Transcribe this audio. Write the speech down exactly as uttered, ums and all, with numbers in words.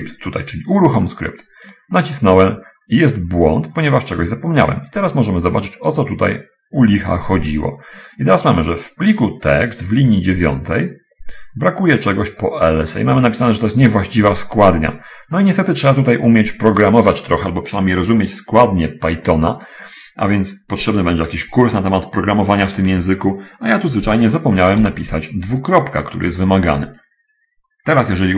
tutaj, czyli uruchom skrypt. Nacisnąłem i jest błąd, ponieważ czegoś zapomniałem. I teraz możemy zobaczyć, o co tutaj u licha chodziło. I teraz mamy, że w pliku tekst w linii dziewiątej brakuje czegoś po ls. I mamy napisane, że to jest niewłaściwa składnia. No i niestety trzeba tutaj umieć programować trochę, albo przynajmniej rozumieć składnię Pythona, a więc potrzebny będzie jakiś kurs na temat programowania w tym języku, a ja tu zwyczajnie zapomniałem napisać dwukropka, który jest wymagany. Teraz jeżeli